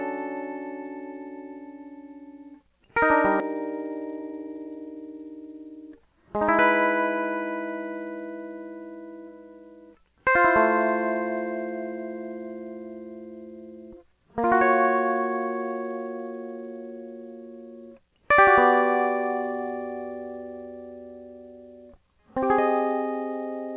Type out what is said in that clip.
(no speech)